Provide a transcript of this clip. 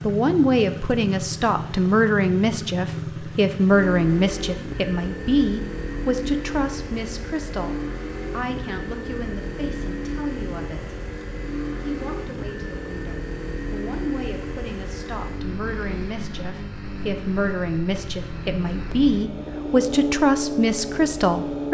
The one way of putting a stop to murdering mischief, if murdering mischief it might be, was to trust Miss Cristel. I can't look you in the face and tell you of it." He walked away to the window. The one way of putting a stop to murdering mischief, if murdering mischief it might be, was to trust Miss Cristel.